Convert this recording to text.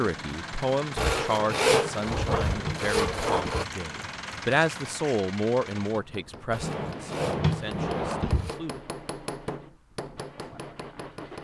poems are charged with sunshine and very calm game. But as the soul more and more takes precedence, the essential is still included.